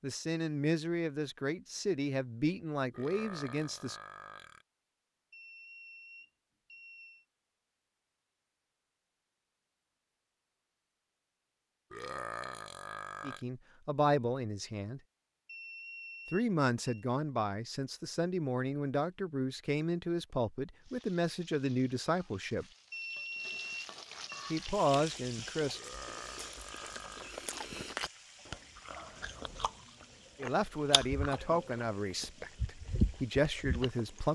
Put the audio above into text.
The sin and misery of this great city have beaten like waves against the speaking, a Bible in his hand. 3 months had gone by since the Sunday morning when Dr. Bruce came into his pulpit with the message of the new discipleship. He paused and he left without even a token of respect. He gestured with his plump